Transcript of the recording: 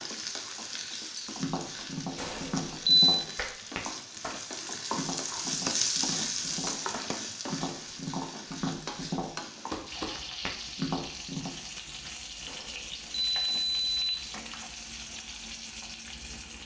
(no speech)